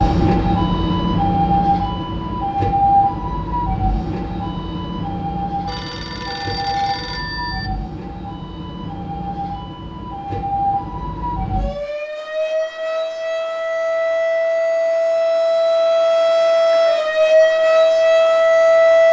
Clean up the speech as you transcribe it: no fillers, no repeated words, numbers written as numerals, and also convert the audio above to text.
(no speech)